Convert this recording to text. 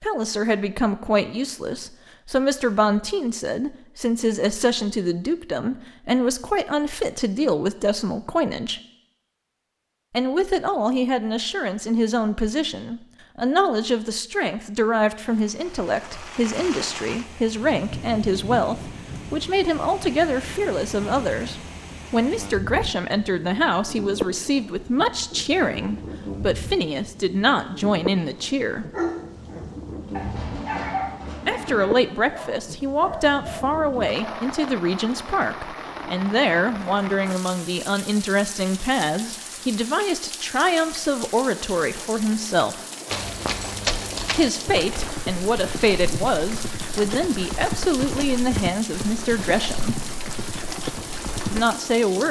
Palliser had become quite useless, so Mr. Bonteen said, since his accession to the dukedom, and was quite unfit to deal with decimal coinage. And with it all he had an assurance in his own position, a knowledge of the strength derived from his intellect, his industry, his rank, and his wealth, which made him altogether fearless of others. When Mr. Gresham entered the house, he was received with much cheering, but Phineas did not join in the cheer. After a late breakfast, he walked out far away into the Regent's Park, and there, wandering among the uninteresting paths, he devised triumphs of oratory for himself. His fate, and what a fate it was, would then be absolutely in the hands of Mr. Gresham. Did not say a word